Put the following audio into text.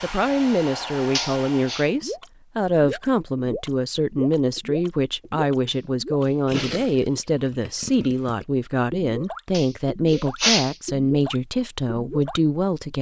The Prime Minister, we call him, Your Grace, out of compliment to a certain ministry which I wish it was going on today instead of the seedy lot we've got in. Think that Mabel Grex and Major Tifto would do well together.